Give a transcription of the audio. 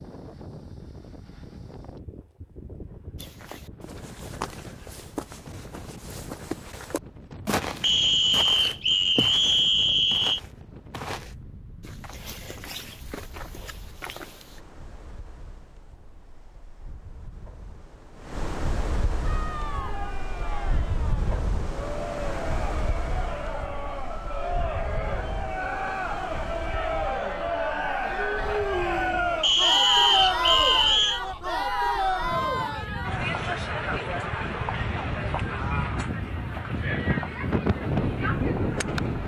(no speech)